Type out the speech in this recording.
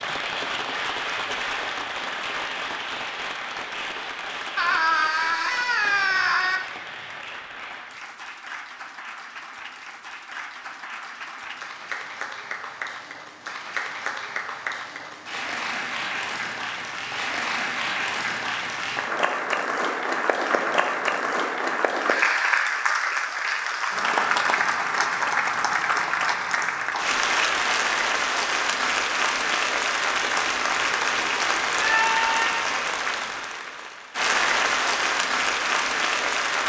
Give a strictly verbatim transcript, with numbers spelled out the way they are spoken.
(no speech)